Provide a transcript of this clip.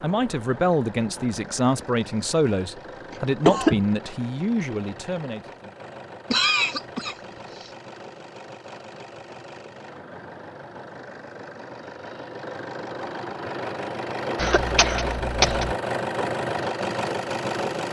I might have rebelled against these exasperating solos, had it not been that he usually terminated them.